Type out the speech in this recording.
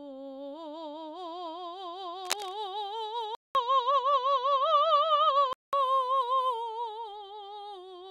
(no speech)